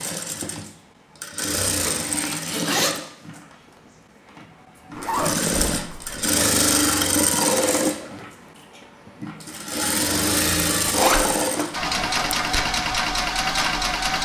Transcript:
(no speech)